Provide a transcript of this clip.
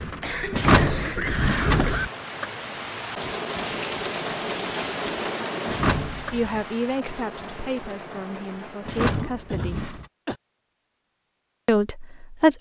You have even accepted papers from him for safe custody. That